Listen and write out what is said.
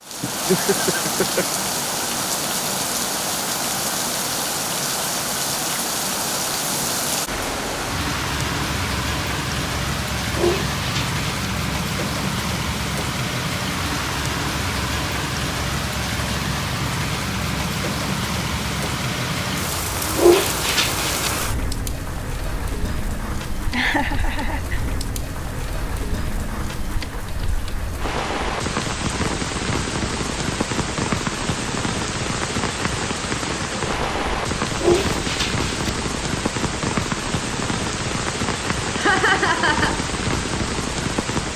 (no speech)